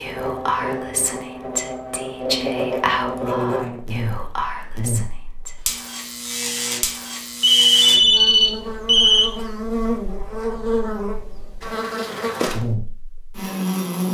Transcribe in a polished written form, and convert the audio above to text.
You are listening to DJ Outlaw. You are listening to